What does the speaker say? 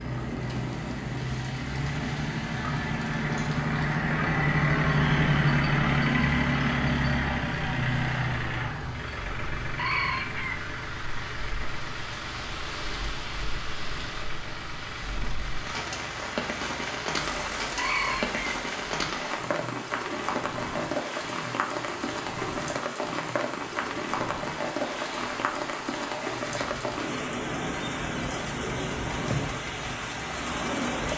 (no speech)